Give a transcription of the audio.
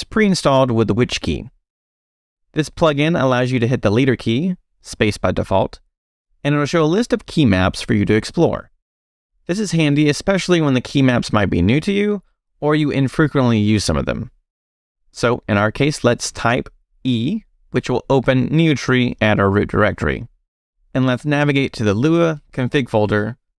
It's pre-installed with the Witch key. This plugin allows you to hit the leader key, space by default, and it'll show a list of key maps for you to explore. This is handy especially when the key maps might be new to you, or you infrequently use some of them. So in our case, let's type E, which will open NeoTree at our root directory. And let's navigate to the Lua config folder